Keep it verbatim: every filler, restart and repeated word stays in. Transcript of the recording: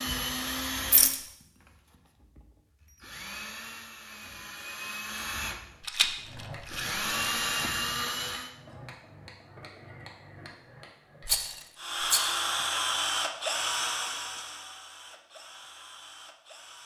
(no speech)